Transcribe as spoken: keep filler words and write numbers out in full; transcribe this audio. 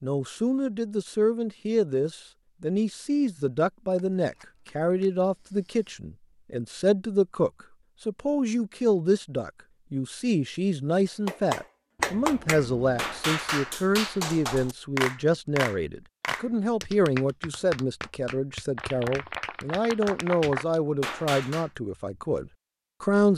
No sooner did the servant hear this than he seized the duck by the neck, carried it off to the kitchen, and said to the cook, "Suppose you kill this duck. You see she's nice and fat." A month has elapsed since the occurrence of the events we have just narrated. "I couldn't help hearing what you said, Mister Kettridge," said Carroll, "and I don't know as I would have tried not to if I could." Crown's